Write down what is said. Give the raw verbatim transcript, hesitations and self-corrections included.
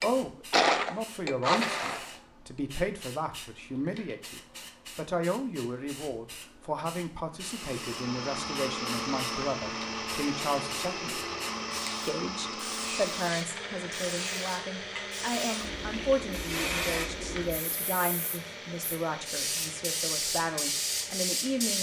Oh, not for your honesty, to be paid for that would humiliate you, but I owe you a reward for having participated in the restoration of my brother, King Charles the Second. Engaged, said Clarence, hesitating and laughing. I am unfortunately engaged today to dine with Mister Rochford and Sir Philip Baddely, and in the evening